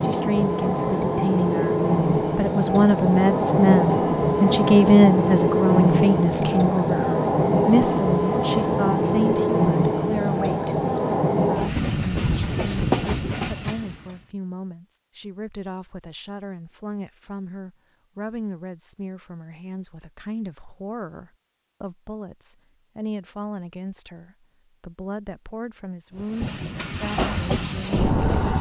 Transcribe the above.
She strained against the detaining arm, but it was one of Ahmed's men, and she gave in as a growing faintness came over her. Mistily, she saw St. Hubert clear a way to his foot side, and then she fainted, but only for a few moments. She ripped it off with a shudder and flung it from her, rubbing the red smear from her hands with a kind of horror. Of bullets, and he had fallen against her. The blood that poured from his wound seemed savagely to remain.